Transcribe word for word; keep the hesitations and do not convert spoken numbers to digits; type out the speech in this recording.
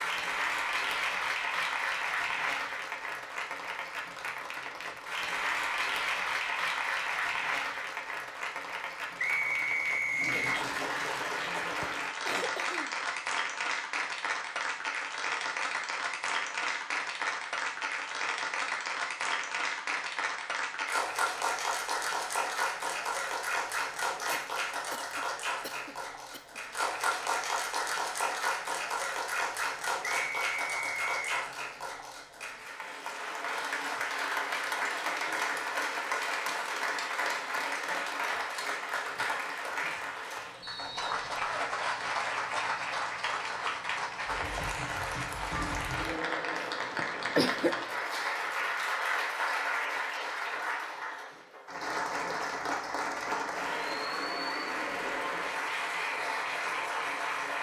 (no speech)